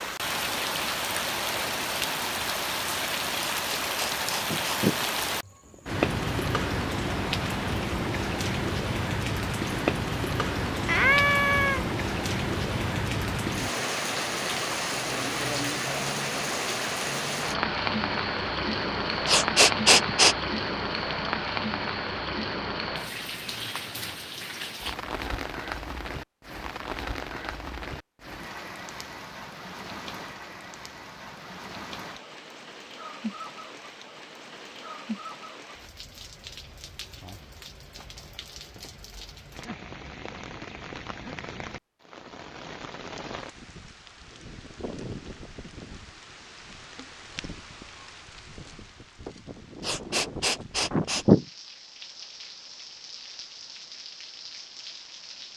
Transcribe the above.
(no speech)